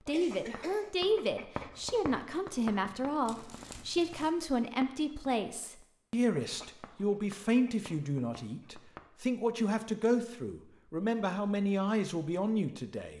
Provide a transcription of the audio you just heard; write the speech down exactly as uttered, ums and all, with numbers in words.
David, her David. She had not come to him after all. She had come to an empty place. Dearest, you will be faint if you do not eat. Think what you have to go through. Remember how many eyes will be on you today.